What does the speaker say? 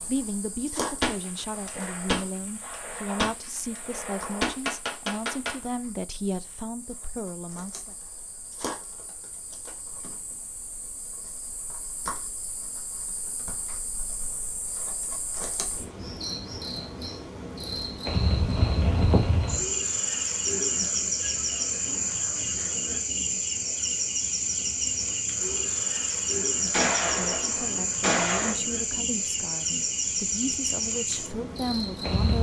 Leaving the beautiful Persian shut up in the room alone, he ran out to seek the slave merchants, announcing to them that he had found the pearl amongst them. The Caliph's garden, the beauties of which filled them with wonder